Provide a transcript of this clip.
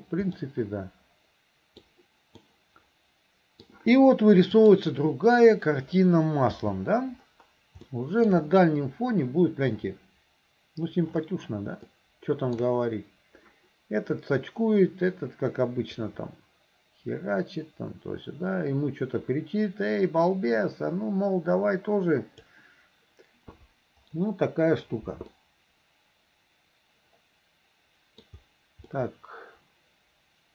В принципе, да. И вот вырисовывается другая картина маслом, да? Уже на дальнем фоне будет, гляньте, ну симпатюшно, да? Что там говорить? Этот сачкует, этот, как обычно, там херачит, там то-сюда, ему что-то кричит: эй, балбес, а ну, мол, давай тоже. Ну, такая штука. Так.